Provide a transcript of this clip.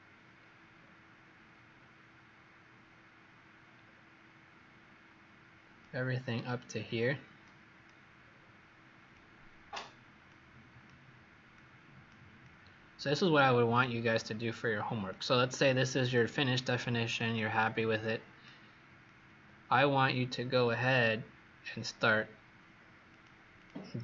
everything up to here. So this is what I would want you guys to do for your homework. So let's say this is your finished definition, you're happy with it. I want you to go ahead and start